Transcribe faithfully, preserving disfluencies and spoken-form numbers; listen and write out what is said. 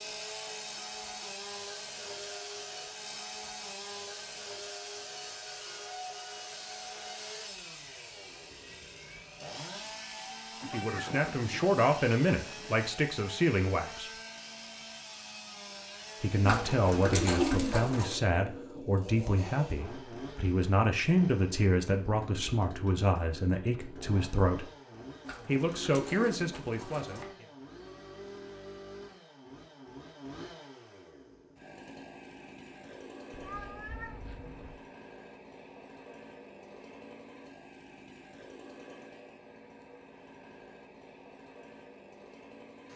He would have snapped them short off in a minute, like sticks of sealing wax. He could not tell whether he was profoundly sad or deeply happy, but he was not ashamed of the tears that brought the smart to his eyes and the ache to his throat. He looked so irresistibly pleasant.